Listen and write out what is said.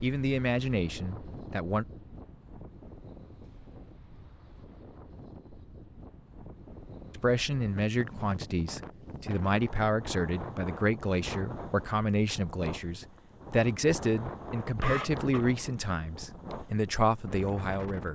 Even the imagination, at one expression in measured quantities, to the mighty power exerted by the great glacier or combination of glaciers that existed in comparatively recent times in the trough of the Ohio River.